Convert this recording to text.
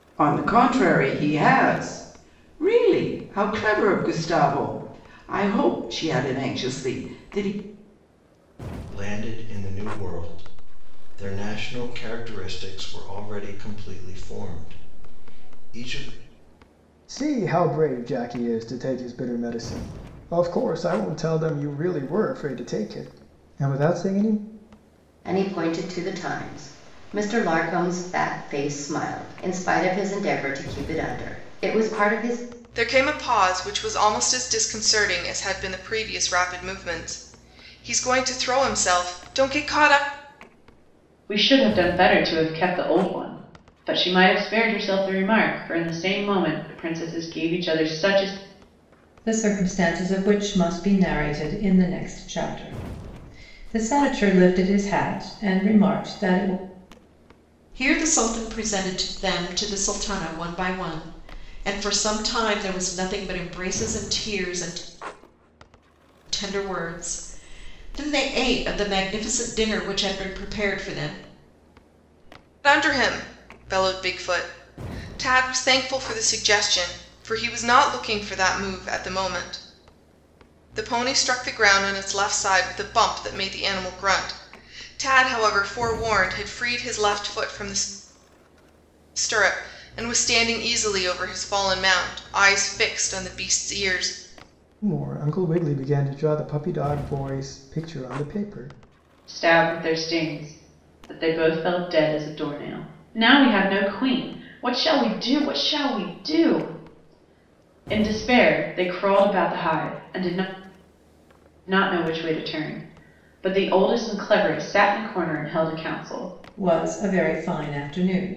On the contrary, he has." "Really? How clever of Gustavo! I hope," she added anxiously, "that he landed in the New World. Their national characteristics were already completely formed. Each of them..." See how brave Jackie is to take his bitter medicine. Of course, I won't tell them you really were afraid to take it. And without saying any... And he pointed to the Times. Mr. Larcom's fat face smiled, in spite of his endeavor to keep it under. It was part of his... There came a pause which was almost as disconcerting as had been the previous rapid movements. "He's going to throw himself. Don't get caught up." "We should have done better to have kept the old one." But she might have spared herself the remark, for in the same moment the princesses gave each other such a... The circumstances of which must be narrated in the next chapter. The senator lifted his hat and remarked that it... Here the Sultan presented them to the Sultana one by one, and for some time there was nothing but embraces and tears and tender words. Then they ate of the magnificent dinner which had been prepared for them. "Under him!" bellowed Bigfoot. Tad was thankful for the suggestion, for he was not looking for that move at the moment. The pony struck the ground on its left side with a bump that made the animal grunt. Tad, however, forewarned, had freed his left foot from the stirrup and was standing easily over his fallen mount, eyes fixed on the beast's ears. Uncle Wiggily began to draw the puppy dog boy's picture on the paper. Stabbed with their stings, but they both fell dead as a doornail. Now we have no queen. What shall we do? What shall we do? In despair, they crawled about the hive and did not know which way to turn. But the oldest and cleverest sat in a corner and held a council. Was a very fine afternoon.